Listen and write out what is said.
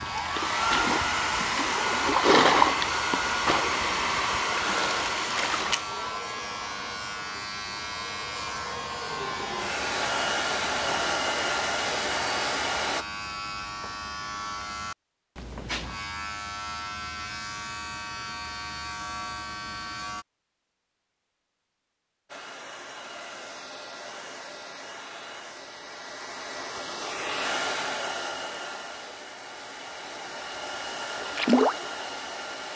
(no speech)